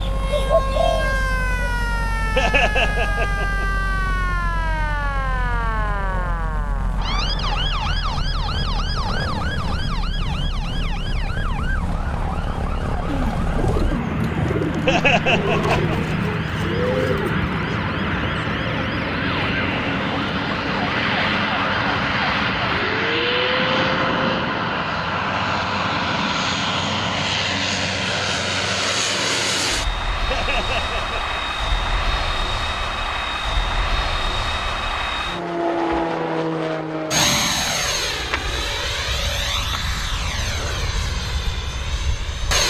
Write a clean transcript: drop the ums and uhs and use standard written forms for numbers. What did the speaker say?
(no speech)